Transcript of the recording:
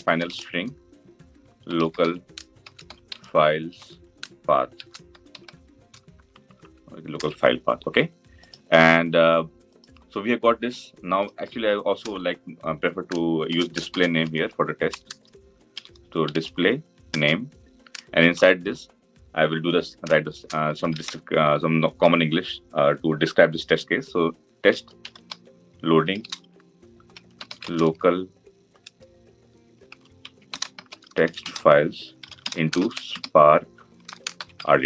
final string local files path, local file path. Okay, and so we have got this. Now actually I also prefer to use display name here for the test. So display name, and inside this I will do this, write this, some common English to describe this test case. So test loading local text files into Spark